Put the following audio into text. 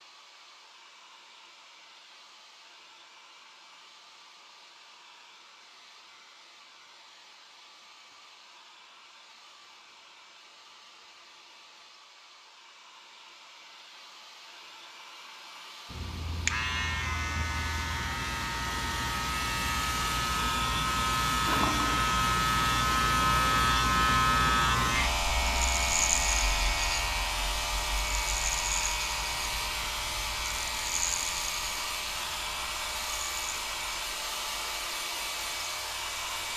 (no speech)